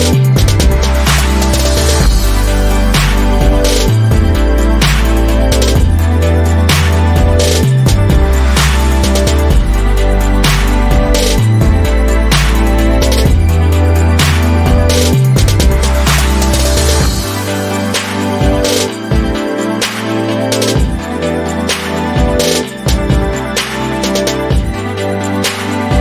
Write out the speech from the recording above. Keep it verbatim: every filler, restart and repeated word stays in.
(no speech)